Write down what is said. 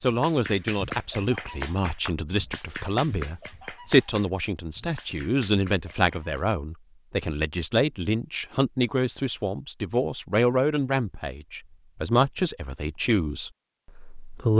so long as they do not absolutely march into the District of Columbia, sit on the Washington statues, and invent a flag of their own, they can legislate, lynch, hunt Negroes through swamps, divorce, railroad, and rampage, as much as ever they choose. The